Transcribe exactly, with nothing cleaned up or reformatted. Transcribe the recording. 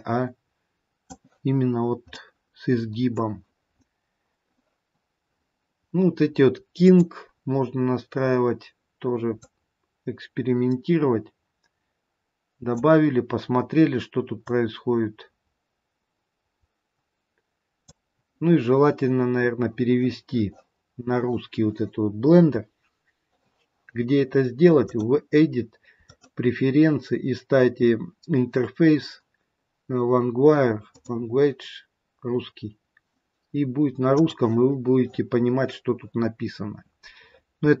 а именно вот с изгибом. Ну, вот эти вот King можно настраивать, тоже экспериментировать. Добавили, посмотрели, что тут происходит. Ну и желательно, наверное, перевести на русский вот этот вот Blender. Где это сделать? В Edit, преференции и ставите интерфейс Language, language русский. И будет на русском, и вы будете понимать, что тут написано. Но это